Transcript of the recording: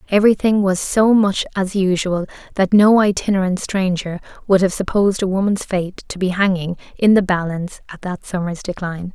Everything was so much as usual that no itinerant stranger would have supposed a woman's fate to be hanging in the balance at that summer's decline.